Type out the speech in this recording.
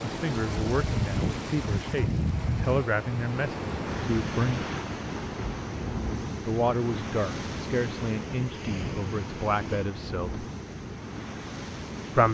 His fingers were working now with feverish haste, telegraphing their message to his brain. The water was dark, scarcely an inch deep over its black bed of silt.